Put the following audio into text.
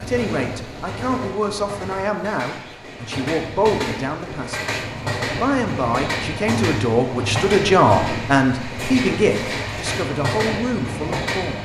At any rate, I can't be worse off than I am now, and she walked boldly down the passage. By and by, she came to a door which stood ajar, and, peeping in, discovered a whole room full of corn.